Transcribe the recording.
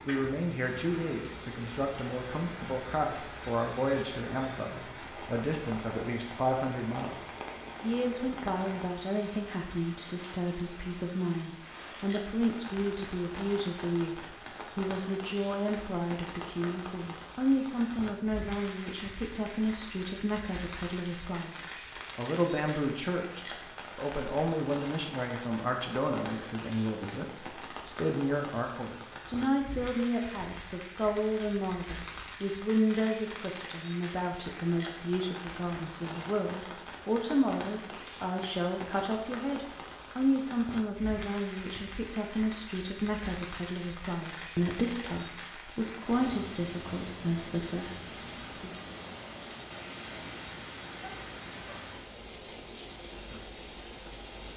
We remained here 2 days to construct a more comfortable craft for our voyage to Amtha, a distance of at least 500 miles. Years went by without anything happening to disturb his peace of mind, and the prince grew to be a beautiful youth, who was the joy and pride of the king and queen. Only something of no value which I picked up in a street of Mecca, the peddler replied. A little bamboo church, open only when the missionary from Archidona makes his annual visit, stood near our court. Tonight build me a palace of gold and marble, with windows of crystal and about it the most beautiful gardens in the world, or tomorrow I shall cut off your head. Only something of no value which I picked up in a street of Mecca, the peddler replied, and that this task was quite as difficult as the first.